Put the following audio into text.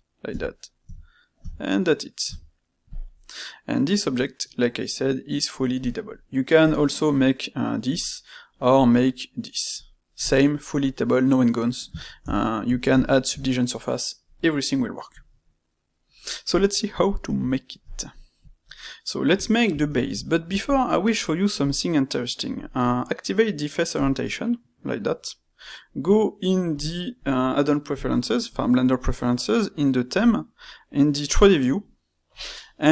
like that. And that's it. And this object, like I said, is fully editable. You can also make this, or make this. Same, fully editable, no n-gons. You can add subdivision surface, everything will work. So let's see how to make it. So let's make the base, but before I will show you something interesting. Activate the face orientation, like that. Go in the add-on preferences, Blender preferences, in the theme, in the 3D view,